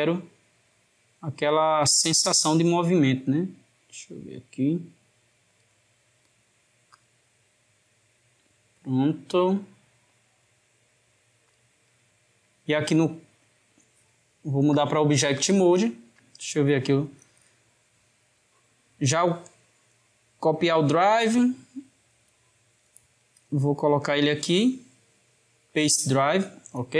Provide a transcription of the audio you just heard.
aquela sensação de movimento, né? Deixa eu ver aqui. Pronto. E aqui vou mudar para Object Mode. Deixa eu ver aqui. Já copiar o drive. Vou colocar ele aqui. Paste drive, ok?